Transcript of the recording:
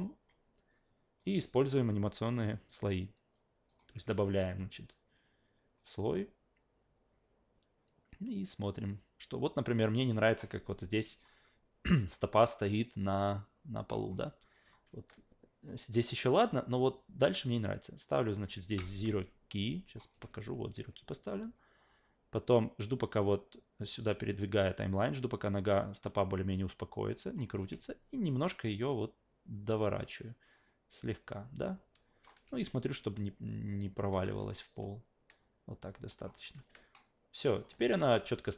И используем анимационные слои. То есть добавляем, значит, слой. И смотрим, что вот, например, мне не нравится, как вот здесь стопа стоит на полу, да. Вот здесь еще ладно, но вот дальше мне не нравится. Ставлю, значит, здесь zero key. Сейчас покажу, вот zero key поставлен. Потом жду, пока вот сюда передвигаю таймлайн, жду, пока нога стопа более-менее успокоится, не крутится. И немножко ее вот доворачиваю слегка, да. Ну и смотрю, чтобы не проваливалась в пол. Вот так достаточно. Все, теперь она четко